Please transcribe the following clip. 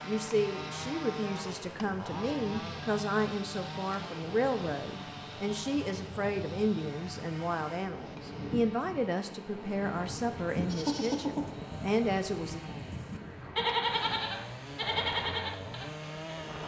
You see, she refuses to come to me because I am so far from the railroad, and she is afraid of Indians and wild animals. He invited us to prepare our supper in his kitchen, and as it was